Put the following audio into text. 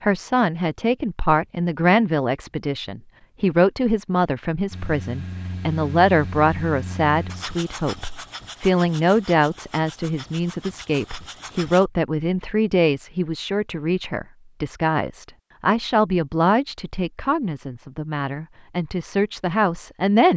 Her son had taken part in the Granville expedition. He wrote to his mother from his prison, and the letter brought her a sad, sweet hope. Feeling no doubts as to his means of escape, he wrote that within 3 days he was sure to reach her, disguised. "I shall be obliged to take cognizance of the matter, and to search the house, and then,"